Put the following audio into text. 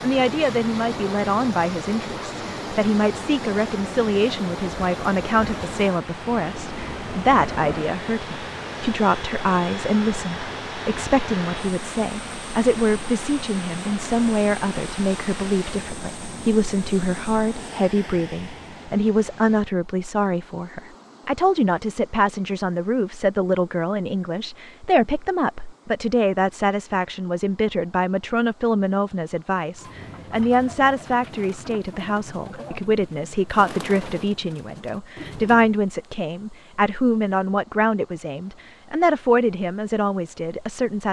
and the idea that he might be led on by his interests, that he might seek a reconciliation with his wife on account of the sale of the forest, that idea hurt him. She dropped her eyes and listened, expecting what he would say, as it were beseeching him in some way or other to make her believe differently. He listened to her hard, heavy breathing, and he was unutterably sorry for her. "I told you not to sit passengers on the roof," said the little girl in English. "There, pick them up." But today that satisfaction was embittered by Matrona Filimonovna's advice, and the unsatisfactory state of the household. Quick-wittedness, he caught the drift of each innuendo, divined whence it came, at whom and on what ground it was aimed, and that afforded him, as it always did, a certain satisfaction.